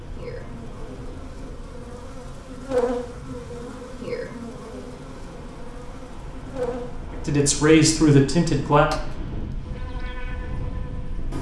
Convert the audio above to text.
here, here. Did its rays through the tinted glass?